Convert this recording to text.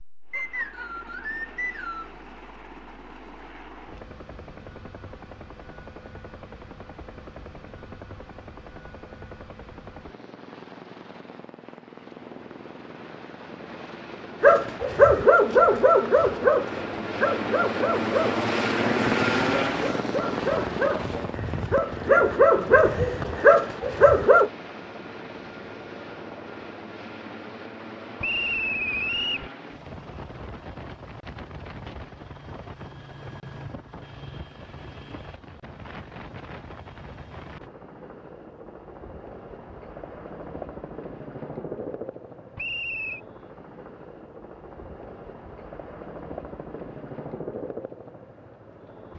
(no speech)